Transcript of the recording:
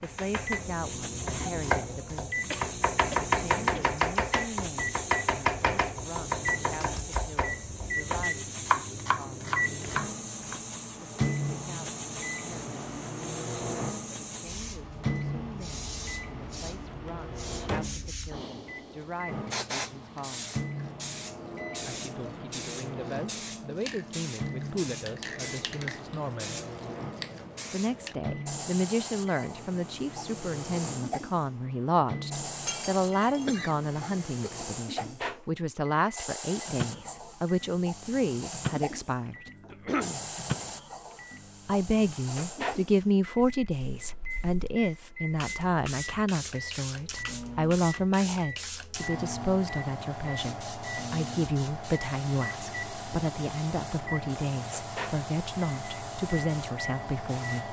The slave picked out one and carried it to the princess. The chain gave no sooner name than the first rung turned out to secure it, deriving the princess called Cinderella. The slave picked out one and carried it to the princess. The chain gave no sooner name than the place rung turned out to secure it, deriving the princess called. As you told Kitty to ring the bell, the waiter came in with 2 letters addressed to Mrs. Norman. The next day the magician learnt from the chief superintendent of the khan where he lodged that Aladdin had gone on a hunting expedition, which was to last for 8 days, of which only 3 had expired. "I beg you to give me 40 days, and if in that time I cannot restore it, I will offer my head to be disposed of at your pleasure. I give you the time you ask, but at the end of the 40 days forget not to present yourself before me."